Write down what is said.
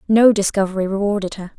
No discovery rewarded her.